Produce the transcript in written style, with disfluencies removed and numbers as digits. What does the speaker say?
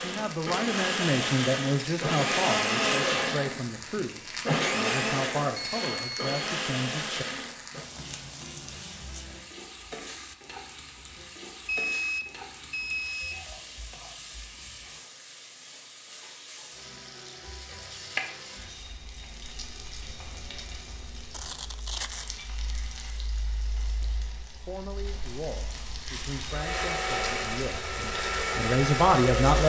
You have the right imagination that knows just how far a shape is stray from the truth, and just how far to color it so as to change its shape. Formerly raw, between France and Spain and Europe. The Razor body has not left